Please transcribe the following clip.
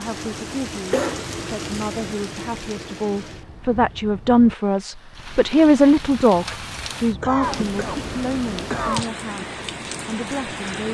Have we forgive you, said the mother, who was the happiest of all, for that you have done for us. But here is a little dog, whose barking will keep loneliness in your house, and a blessing